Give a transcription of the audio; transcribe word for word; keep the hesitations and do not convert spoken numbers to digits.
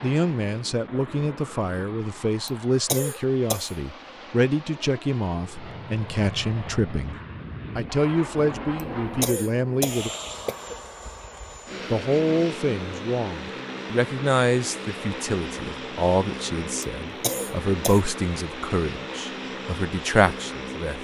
The young man sat looking at the fire with a face of listening curiosity, ready to check him off and catch him tripping. "I tell you, Fledgeby," repeated Lamley with a... The whole thing's wrong. He recognized the futility of all that she had said, of her boastings of courage, of her detractions of effort.